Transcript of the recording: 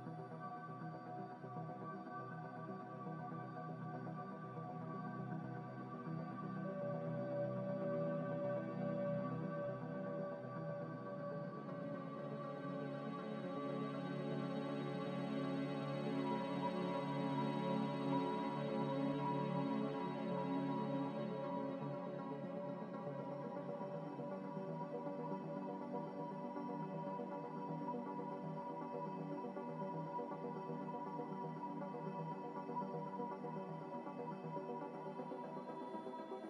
(no speech)